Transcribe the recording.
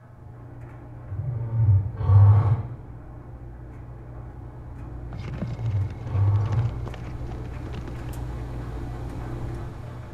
(no speech)